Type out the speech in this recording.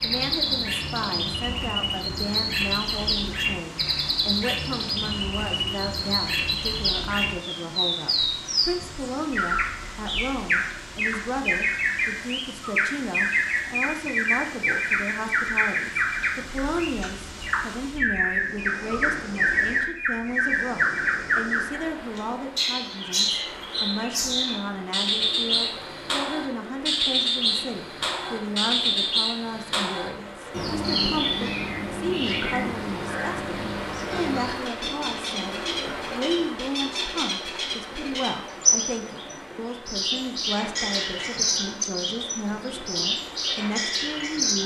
The man had been a spy sent out by the band now holding the train, and Whitcomb's money was, without doubt, the particular object of the hold-up. Prince Polonia, at Rome, and his brother, the Duke of Strachino, are also remarkable for their hospitalities. The Polonians have intermarried with the greatest and most ancient families of Rome, and you see their heraldic cognizance, a mushroom or on an agri field, quartered in 100 places in the city, through the arms of the colonists and Durians. Mr. Comfort, seemingly puzzled and disgusted, came back to their cause, said, Lady Blanche Hump is pretty well, I thank you. Girl's person is blessed by a bishop at St. George's, Hanover Square, and next to her you read